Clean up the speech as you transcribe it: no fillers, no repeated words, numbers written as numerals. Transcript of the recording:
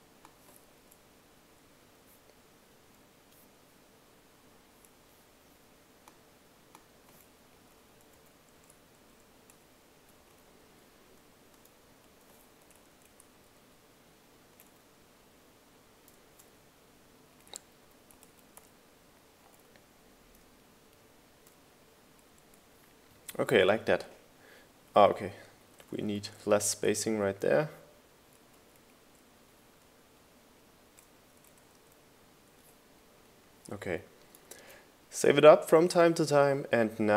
Okay, like that. Oh, okay. We need less spacing right there. Okay. Save it up from time to time, and now